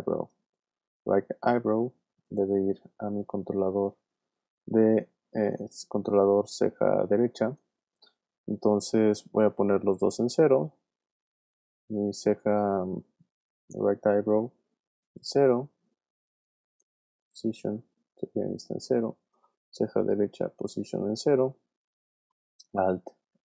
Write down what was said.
eyebrow debe ir a mi controlador controlador ceja derecha. Entonces voy a poner los dos en 0, mi ceja right eyebrow 0, position está en 0, ceja derecha position en 0, alt